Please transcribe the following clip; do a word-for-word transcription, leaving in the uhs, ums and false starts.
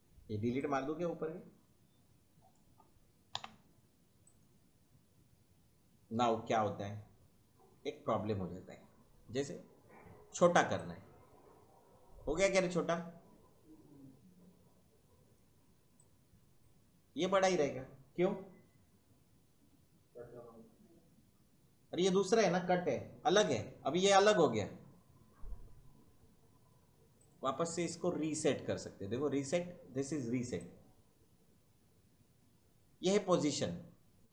ये डिलीट मार दूं क्या ऊपर के? नाउ क्या होता है, एक प्रॉब्लम हो जाता है, जैसे छोटा करना है, हो गया क्या रे छोटा, ये बड़ा ही रहेगा, क्यों? अरे ये दूसरा है ना, कट है, अलग है, अभी ये अलग हो गया, वापस से इसको रीसेट कर सकते हैं। देखो रीसेट, दिस इज रीसेट, ये है पोजीशन,